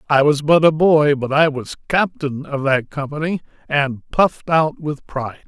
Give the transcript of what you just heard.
I was but a boy, but I was captain of that company and puffed out with pride.